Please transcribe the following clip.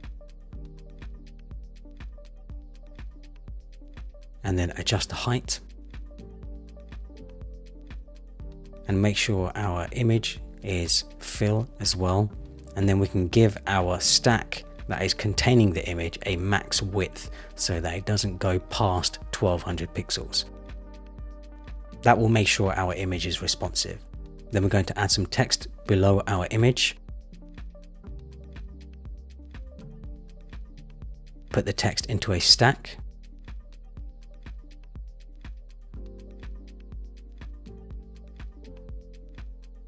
And then adjust the height. And make sure our image is fill as well. And then we can give our stack that is containing the image a max width so that it doesn't go past 1200 pixels. That will make sure our image is responsive. Then we're going to add some text below our image. Put the text into a stack.